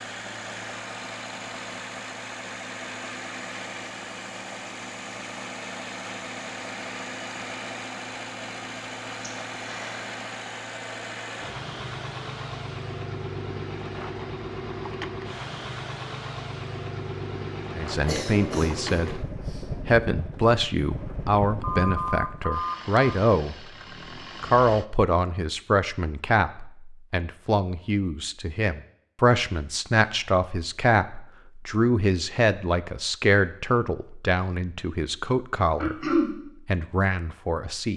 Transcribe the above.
And faintly said, "Heaven bless you, our benefactor." "Right-o." Carl put on his freshman cap and flung Hughes to him. Freshman snatched off his cap, drew his head like a scared turtle down into his coat collar, and ran for a seat.